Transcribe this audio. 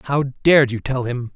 How dared you tell him?